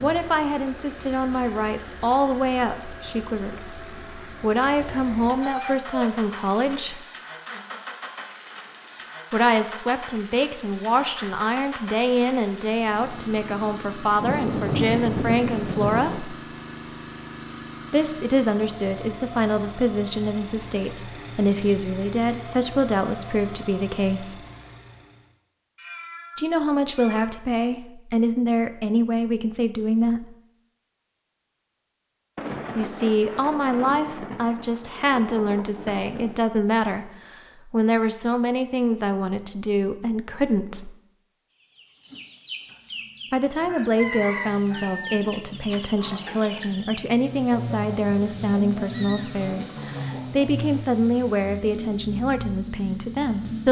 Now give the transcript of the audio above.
What if I had insisted on my rights all the way up? She quivered. Would I have come home that first time from college? Would I have swept and baked and washed and ironed day in and day out to make a home for Father and for Jim and Frank and Flora? This, it is understood, is the final disposition of his estate, and if he is really dead, such will doubtless prove to be the case. Do you know how much we'll have to pay? And isn't there any way we can save doing that? You see, all my life, I've just had to learn to say, it doesn't matter, when there were so many things I wanted to do and couldn't. By the time the Blaisdells found themselves able to pay attention to Hillerton or to anything outside their own astounding personal affairs, they became suddenly aware of the attention Hillerton was paying to them.